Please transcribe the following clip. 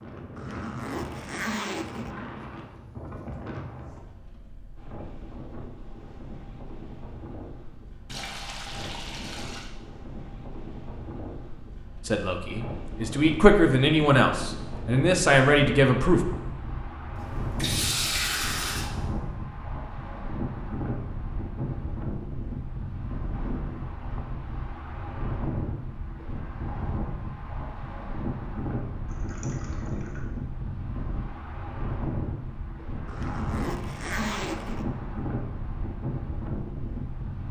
said Loki, is to eat quicker than anyone else, and in this I am ready to give approval.